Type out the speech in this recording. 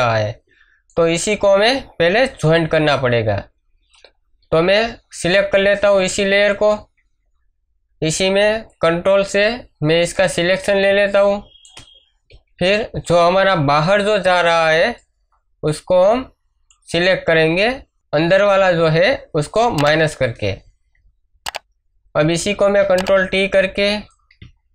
है, तो इसी को हमें पहले ज्वाइंट करना पड़ेगा। तो मैं सिलेक्ट कर लेता हूँ इसी लेयर को, इसी में कंट्रोल से मैं इसका सिलेक्शन ले लेता हूँ। फिर जो हमारा बाहर जो जा रहा है उसको हम सिलेक्ट करेंगे, अंदर वाला जो है उसको माइनस करके। अब इसी को मैं कंट्रोल टी करके